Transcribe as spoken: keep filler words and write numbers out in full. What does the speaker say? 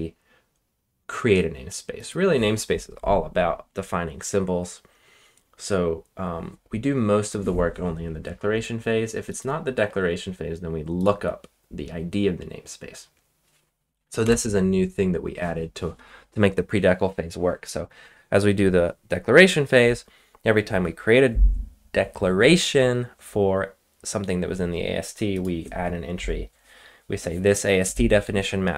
create a namespace. Really, namespace is all about defining symbols. So um, we do most of the work only in the declaration phase. If it's not the declaration phase, then we look up the I D of the namespace. So this is a new thing that we added to, to make the pre-decl phase work. So as we do the declaration phase, every time we create a declaration for something that was in the A S T, we add an entry. We say this A S T definition maps